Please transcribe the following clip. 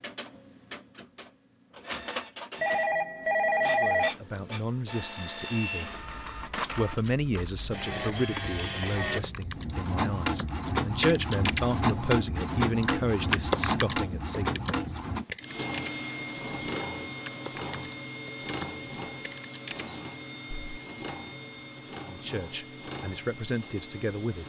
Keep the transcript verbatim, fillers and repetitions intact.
Words about non-resistance to evil were for many years a subject for ridicule and low jesting in my eyes, and churchmen, far from opposing it, even encouraged this scoffing at sacred things. The church and its representatives together with it